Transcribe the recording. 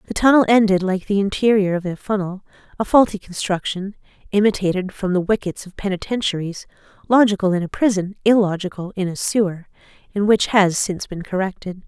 The tunnel ended like the interior of a funnel, a faulty construction, imitated from the wickets of penitentiaries, logical in a prison, illogical in a sewer, and which has since been corrected.